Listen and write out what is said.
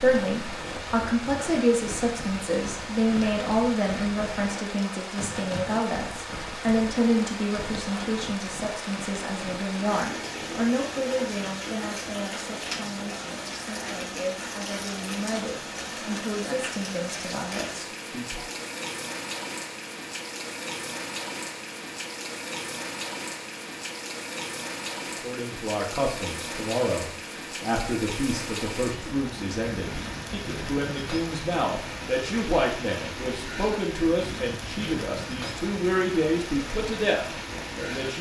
Thirdly, our complex ideas of substances may made all of them in reference to things existing without us, and intended to be representations of substances as they really are no further real than as they are such combinations of simple ideas as are really united and coexisting things to God us. According to our customs, tomorrow, after the feast of the first fruits is ended, speak it to him the king's mouth, that you white men who have spoken to us and cheated us these 2 weary days be put to death, and that